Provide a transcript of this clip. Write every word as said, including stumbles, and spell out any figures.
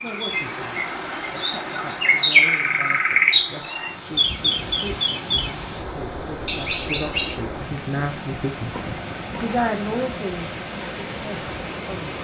No, wait a second. Cut, cut. There is a Let's speak, speak, speak. His footsteps do not creak, his mouth with dignity. Desire all things, happy, perfect, honest.